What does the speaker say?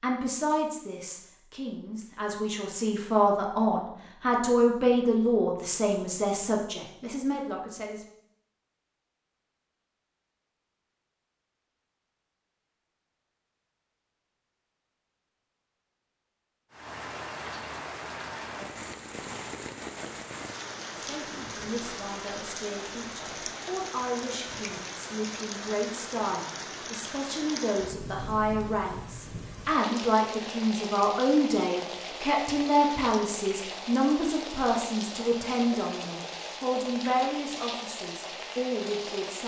And besides this, kings, as we shall see farther on, had to obey the law the same as their subject. Mrs. Medlock had said this. All Irish kings lived in great style, especially those of the higher ranks, and, like the kings of our own day, kept in their palaces numbers of persons to attend on them, holding various offices, all with good